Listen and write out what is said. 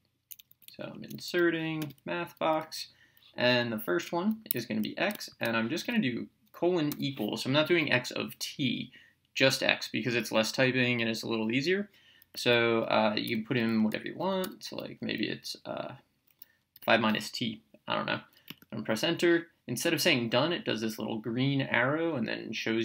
So I'm inserting math box, and the first one is going to be x, and I'm just going to do colon equals. So I'm not doing x of t, just x, because it's less typing and it's a little easier. So you can put in whatever you want. So like maybe it's 5 minus t. I don't know. I'm going to press enter. Instead of saying done, it does this little green arrow and then shows